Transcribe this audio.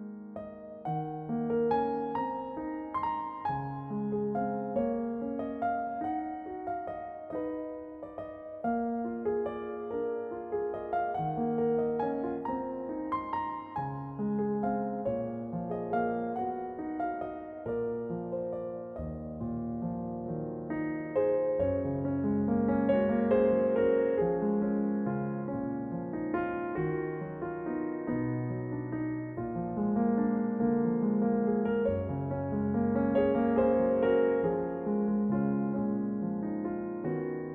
(no speech)